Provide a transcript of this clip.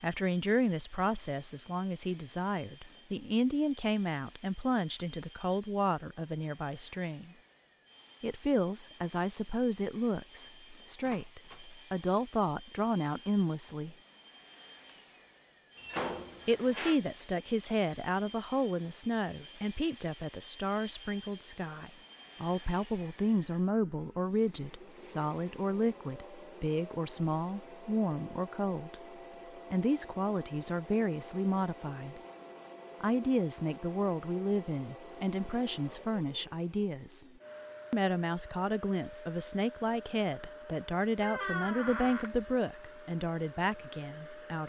After enduring this process as long as he desired, the Indian came out and plunged into the cold water of a nearby stream. It feels as I suppose it looks, straight, a dull thought drawn out endlessly. It was he that stuck his head out of a hole in the snow and peeped up at the star-sprinkled sky. All palpable things are mobile or rigid, solid or liquid, big or small, warm or cold. And these qualities are variously modified. Ideas make the world we live in, and impressions furnish ideas. Meadow Mouse caught a glimpse of a snake-like head that darted out from under the bank of the brook and darted back again, out